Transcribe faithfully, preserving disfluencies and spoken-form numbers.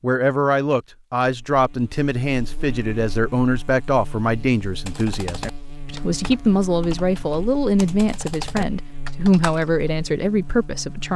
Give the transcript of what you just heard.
Wherever I looked, eyes dropped and timid hands fidgeted as their owners backed off from my dangerous enthusiasm. Was to keep the muzzle of his rifle a little in advance of his friend, to whom, however, it answered every purpose of a charm.